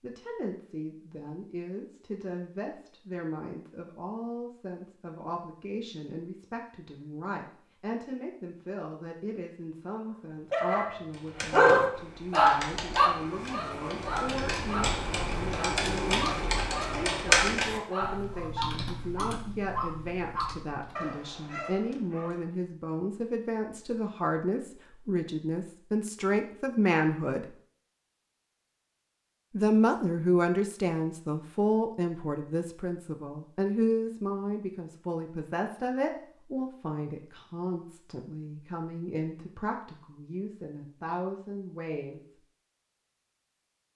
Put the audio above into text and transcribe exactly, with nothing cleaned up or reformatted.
The tendency, then, is to divest their minds of all sense of obligation and respect to doing right, and to make them feel that it is in some sense optional with them to do right until a living board or if the legal organization has not yet advanced to that condition any more than his bones have advanced to the hardness, rigidness, and strength of manhood. The mother who understands the full import of this principle and whose mind becomes fully possessed of it will find it constantly coming into practical use in a thousand ways.